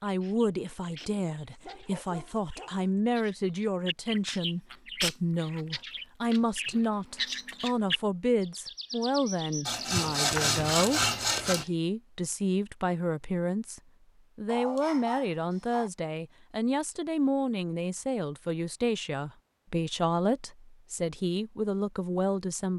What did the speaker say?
I would if I dared, if I thought I merited your attention. But no, I must not. Honor forbids. Well then, my dear girl, said he, deceived by her appearance. They were married on Thursday, and yesterday morning they sailed for Eustatia. Be Charlotte, said he, with a look of well-dissembled